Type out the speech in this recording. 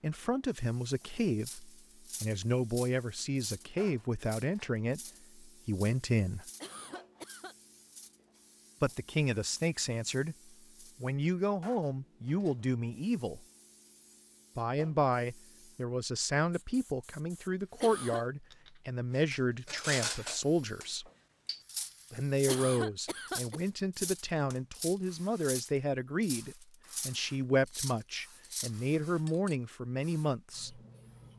In front of him was a cave, and as no boy ever sees a cave without entering it, he went in. But the king of the snakes answered, "When you go home, you will do me evil." By and by, there was a sound of people coming through the courtyard and the measured tramp of soldiers. Then they arose and went into the town and told his mother as they had agreed, and she wept much and made her mourning for many months.